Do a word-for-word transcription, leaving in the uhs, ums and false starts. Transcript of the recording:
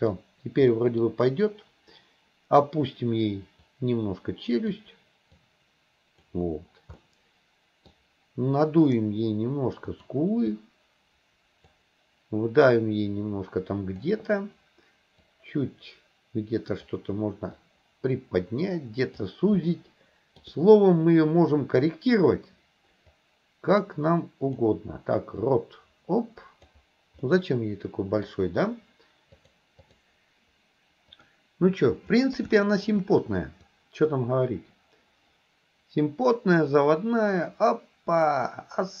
Все, теперь вроде бы пойдет. Опустим ей немножко челюсть. Вот. Надуем ей немножко скулы. Вдавим ей немножко там где-то. Чуть где-то что-то можно приподнять, где-то сузить. Словом, мы ее можем корректировать как нам угодно. Так, рот. Оп. Ну, зачем ей такой большой, да? Ну что, в принципе, она симпотная. Что там говорить? Симпотная, заводная. Опа!